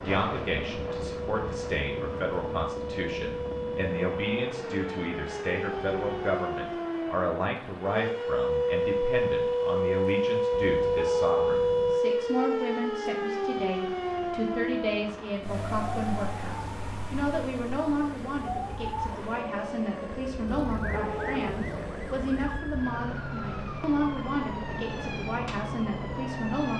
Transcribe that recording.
the obligation to support the state or federal constitution, and the obedience due to either state or federal government are alike derived from and dependent on the allegiance due to this sovereign. 6 more women sentenced today to 30 days in Occoquan workhouse. You know that we were no longer wanted at the gates of the White House and that the police were no longer our friends was enough for the mob of 9. No longer wanted at the gates of the White House and that the police were no longer